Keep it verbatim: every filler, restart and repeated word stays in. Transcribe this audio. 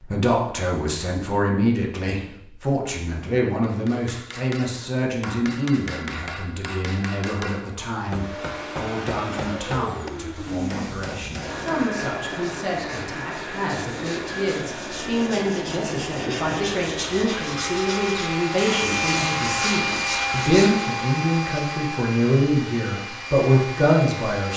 A doctor was sent for immediately. Fortunately, one of the most famous surgeons in England happened to be in the neighbourhood at the time, called down from town to perform the operation. Some such concerted attack has of late years been rendered necessary by the great increase in military invasion from overseas. Been in Indian country for nearly a year, but with guns by our